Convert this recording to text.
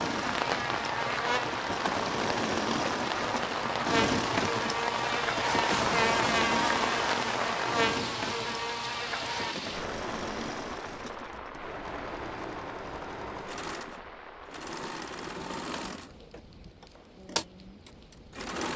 Mm.